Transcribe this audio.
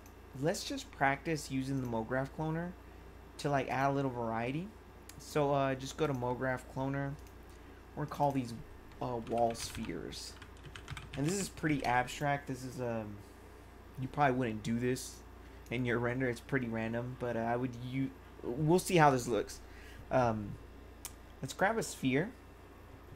let's just practice using the MoGraph cloner to like add a little variety. So just go to MoGraph cloner. We're gonna call these wall spheres. And this is pretty abstract. This is you probably wouldn't do this in your render. It's pretty random, but we'll see how this looks. Let's grab a sphere.